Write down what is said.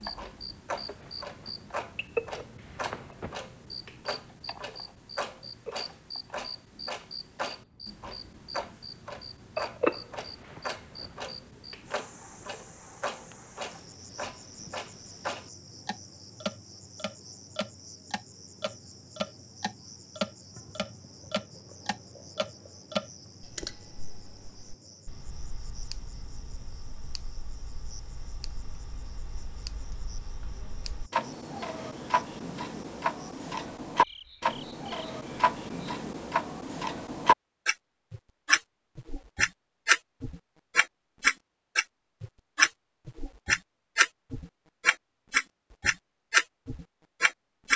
(no speech)